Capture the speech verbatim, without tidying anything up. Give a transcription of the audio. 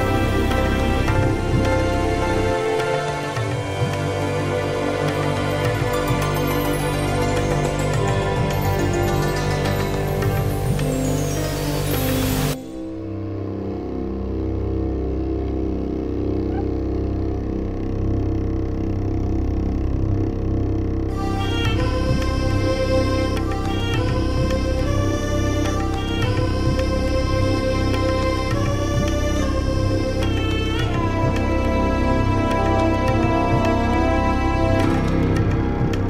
(no speech)